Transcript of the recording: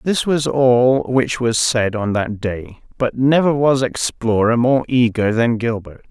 This was all which was said on that day, but never was explorer more eager than Gilbert.